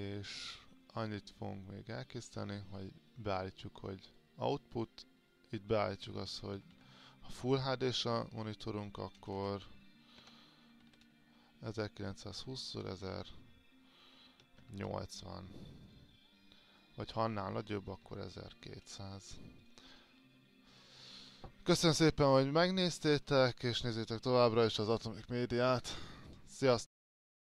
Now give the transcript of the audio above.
És annyit fogunk még elkészíteni, hogy beállítjuk, hogy output, itt beállítjuk azt, hogy ha Full HD-s a monitorunk, akkor 1920x1080, vagy ha annál nagyobb, akkor 1200. Köszönöm szépen, hogy megnéztétek, és nézzétek továbbra is az Atomic Médiát. Sziasztok!